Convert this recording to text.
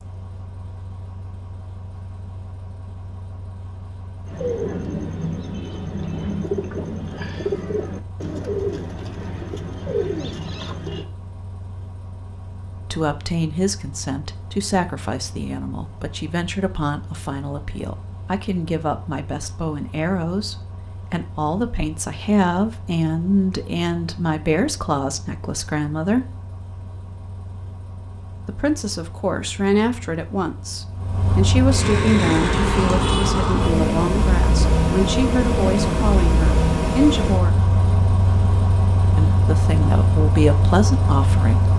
To obtain his consent to sacrifice the animal, but she ventured upon a final appeal. I can give up my best bow and arrows, and all the paints I have, and my bear's claws necklace, grandmother. The princess, of course, ran after it at once, and she was stooping down to feel if it was hidden in the long grass when she heard a voice calling her, "Ingeborg." And the thing that will be a pleasant offering